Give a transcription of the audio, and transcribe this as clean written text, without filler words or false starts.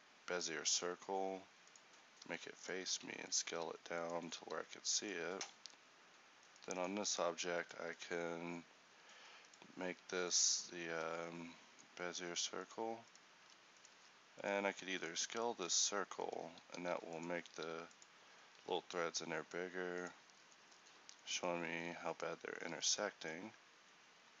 Bezier circle, make it face me and scale it down to where I can see it. Then on this object I can make this the Bezier circle, and I could either scale this circle and that will make the little threads in there bigger, showing me how bad they're intersecting,